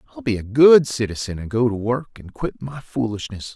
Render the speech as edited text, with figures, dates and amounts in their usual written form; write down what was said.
I'll be a good citizen and go to work and quit my foolishness.